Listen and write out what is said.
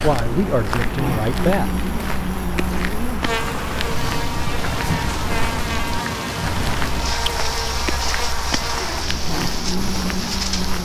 Why, we are drifting right back.